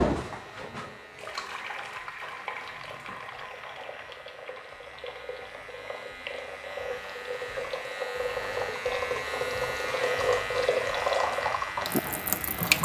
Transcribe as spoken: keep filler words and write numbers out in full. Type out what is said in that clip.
(no speech)